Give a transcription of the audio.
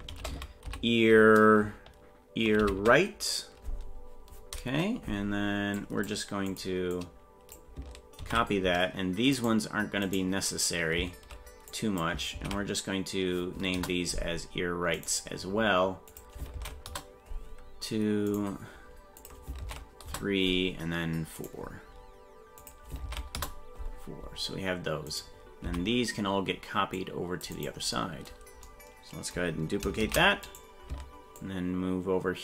ear right. Okay, and then we're just going to copy that, and these ones aren't going to be necessary too much, and we're just going to name these as ear rights as well. 2, 3, and then 4. So we have those. And these can all get copied over to the other side. So let's go ahead and duplicate that, and then move over